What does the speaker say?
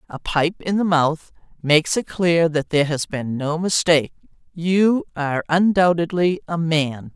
a pipe in the mouth, makes it clear that there has been no mistake. You are undoubtedly a man.